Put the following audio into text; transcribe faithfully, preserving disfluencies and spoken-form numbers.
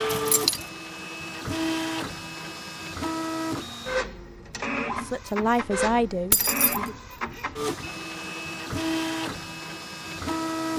Such a life as I do.